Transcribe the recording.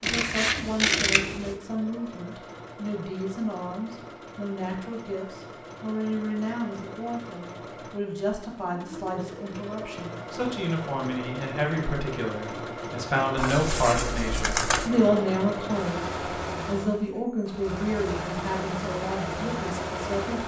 Just like one page makes some movement, no deeds in arms, no natural gifts, nor any renown to warrant them, would have justified the slightest interruption. Such uniformity in every particular is found in no part of nature. And the old man returned, as though the organs were weary from having so long delivered such a servant.